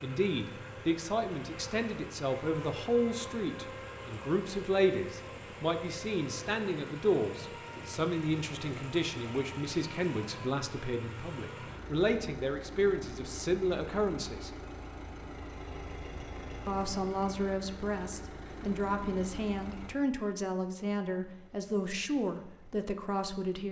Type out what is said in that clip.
Indeed, the excitement extended itself over the whole street, and groups of ladies might be seen standing at the doors, some in the interesting condition in which Mrs. Kenwigs had last appeared in public, relating their experiences of similar occurrences. Off on Lazarev's breast, and dropping his hand, turned towards Alexander as though sure that the cross would adhere.